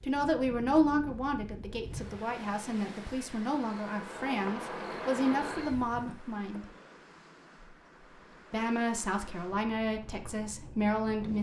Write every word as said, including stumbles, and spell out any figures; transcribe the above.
To know that we were no longer wanted at the gates of the White House and that the police were no longer our friends was enough for the mob mind. Alabama, South Carolina, Texas, Maryland,